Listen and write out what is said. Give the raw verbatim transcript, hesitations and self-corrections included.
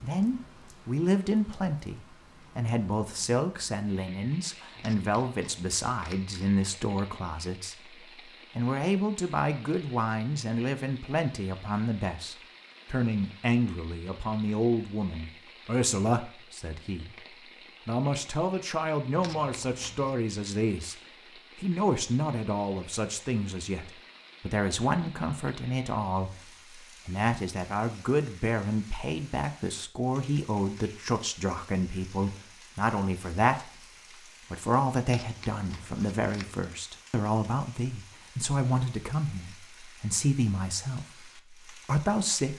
Then we lived in plenty, and had both silks and linens and velvets besides in the store closets, and were able to buy good wines and live in plenty upon the best. Turning angrily upon the old woman, "Ursula," said he, "thou must tell the child no more such stories as these. He knoweth not at all of such things as yet. But there is one comfort in it all, and that is that our good Baron paid back the score he owed the Trutz-Drachen people, not only for that, but for all that they had done from the very first. They're all about thee, and so I wanted to come here and see thee myself. Art thou sick,